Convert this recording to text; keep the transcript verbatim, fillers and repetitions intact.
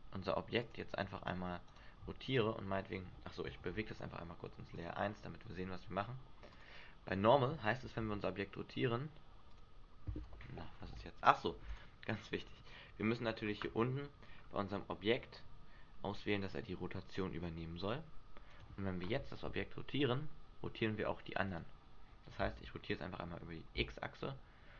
unser Objekt jetzt einfach einmal rotiere und meinetwegen, achso, ich bewege das einfach einmal kurz ins Layer eins, damit wir sehen, was wir machen. Bei Normal heißt es, wenn wir unser Objekt rotieren, na, was ist jetzt? Achso, ganz wichtig. Wir müssen natürlich hier unten bei unserem Objekt auswählen, dass er die Rotation übernehmen soll. Und wenn wir jetzt das Objekt rotieren, rotieren wir auch die anderen. Das heißt, ich rotiere es einfach einmal über die X-Achse